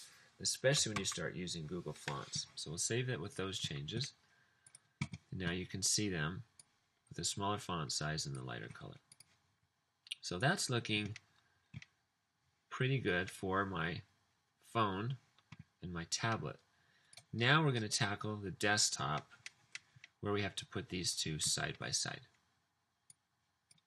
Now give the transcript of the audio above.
especially when you start using Google Fonts. So we'll save it with those changes. And now you can see them with a smaller font size and the lighter color. So that's looking pretty good for my phone and my tablet. Now we're going to tackle the desktop, where we have to put these two side by side.